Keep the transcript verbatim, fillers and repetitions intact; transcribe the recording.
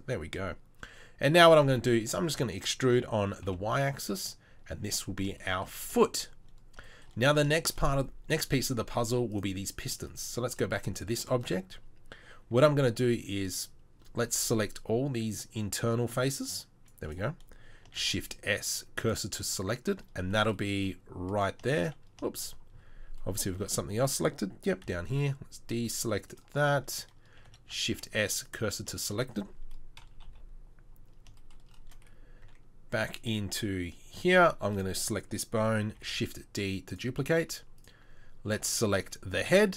There we go. And now what I'm going to do is I'm just going to extrude on the y-axis, and this will be our foot. Now the next part of next piece of the puzzle will be these pistons. So let's go back into this object. What I'm going to do is let's select all these internal faces. There we go. Shift S, cursor to selected, and that'll be right there. Oops. Obviously we've got something else selected. Yep, down here. Let's deselect that. Shift S, cursor to selected. Back into here, I'm going to select this bone, Shift D to duplicate. Let's select the head,